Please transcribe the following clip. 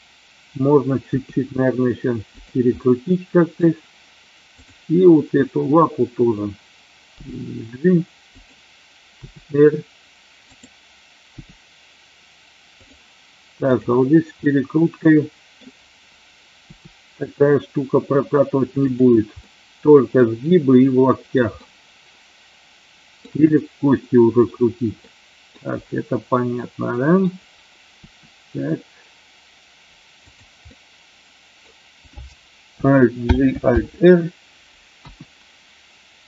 Можно чуть-чуть, наверное, еще перекрутить как-то. И вот эту лапу тоже. G, R. Так, а вот здесь с перекруткой такая штука прокатывать не будет. Только сгибы и в локтях. Или в кости уже крутить. Так, это понятно, да? Так. Alt-G, Alt-R.